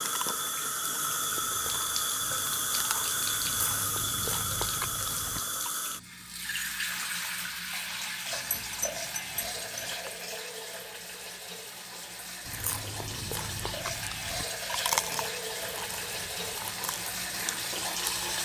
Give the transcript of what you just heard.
(no speech)